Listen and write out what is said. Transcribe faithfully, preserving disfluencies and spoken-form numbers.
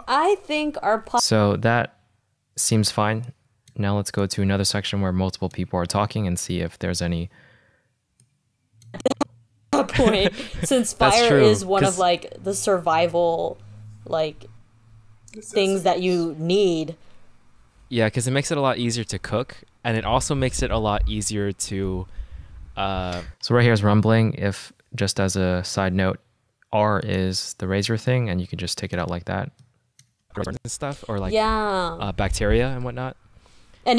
I think our... So that seems fine. Now let's go to another section where multiple people are talking and see if there's any... point, since fire true, is one of like the survival like things that you need. Yeah, because it makes it a lot easier to cook, and it also makes it a lot easier to uh so right here is rumbling. If just as a side note, R is the razor thing, and you can just take it out like that and stuff, or like yeah uh, bacteria and whatnot. And